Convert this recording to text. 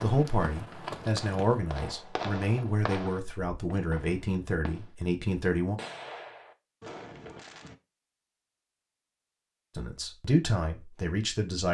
The whole party, as now organized, remained where they were throughout the winter of 1830 and 1831. In due time, they reached the desired